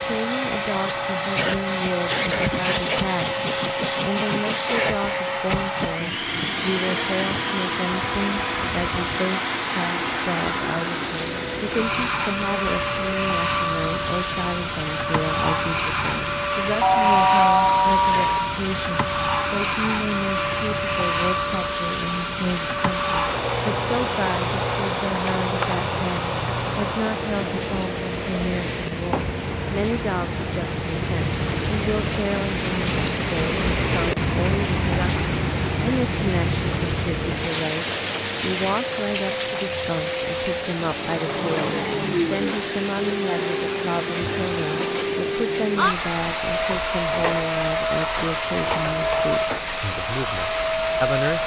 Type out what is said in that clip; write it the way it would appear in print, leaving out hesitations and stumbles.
Training a dog to hunt new yields is a hardy task, and unless your dog is born for it, you will fail to make anything like a first-class dog out of him. You can teach the habit of coming after night or silence on the tail or discipline. The rest of your dog has a reputation for being the most capable wolf catcher in his native country, but so far the Pueblo Hound has not held his own with the American wolf. Many dogs reject consent and will tail and scout only to correct them. In this connection with your rights, you walk right up to the skunks and pick them up by the tail, then hook them on the head with a club and kill them, or put them in the bag and take them home alive as the occasion will suit. Aber ne?